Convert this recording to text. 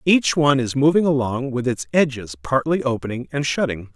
Each one is moving along with its edges partly opening and shutting.